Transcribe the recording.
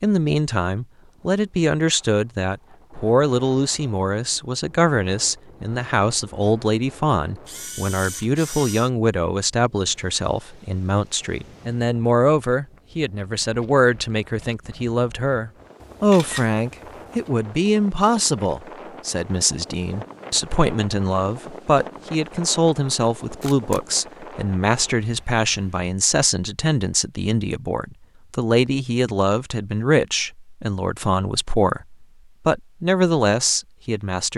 In the meantime, let it be understood that poor little Lucy Morris was a governess in the house of old Lady Fawn when our beautiful young widow established herself in Mount Street. And then, moreover, he had never said a word to make her think that he loved her. "Oh, Frank, it would be impossible," said Mrs. Dean. Disappointment in love, but he had consoled himself with blue books and mastered his passion by incessant attendance at the India Board. The lady he had loved had been rich, and Lord Fawn was poor. But nevertheless, he had mastered